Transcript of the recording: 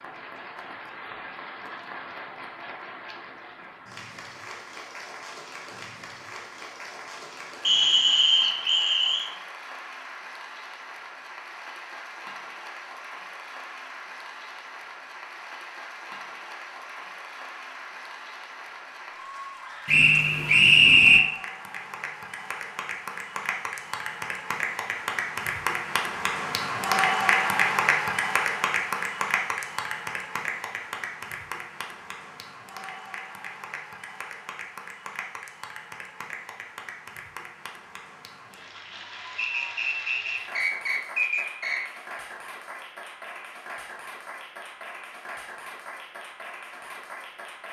(no speech)